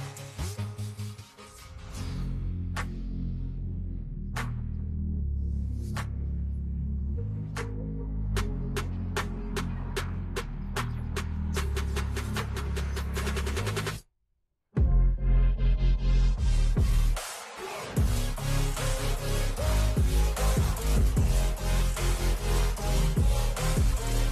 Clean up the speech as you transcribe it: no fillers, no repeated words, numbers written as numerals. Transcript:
(no speech)